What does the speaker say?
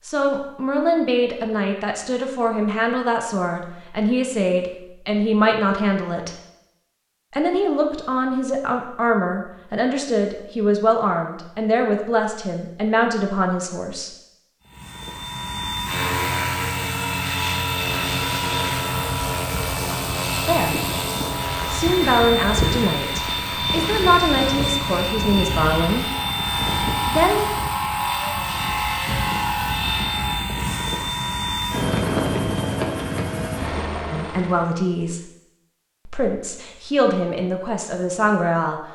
So Merlin bade a knight that stood afore him handle that sword, and he essayed, and he might not handle it. And then he looked on his armor, and understood he was well armed, and therewith blessed him, and mounted upon his horse. There. Soon Balin asked a knight, "Is there not a knight in this court whose name is Balin?" And well at ease. Prince healed him in the quest of the Sangreal,